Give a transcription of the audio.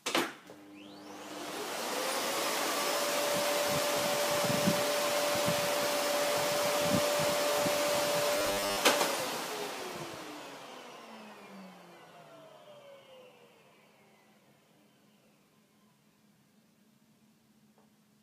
(no speech)